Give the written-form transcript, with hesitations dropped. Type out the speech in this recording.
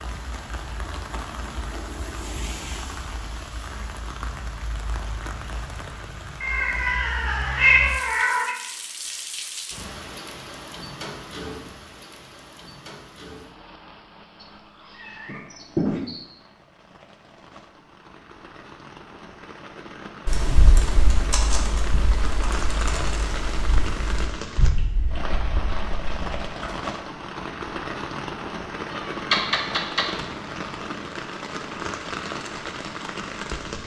(no speech)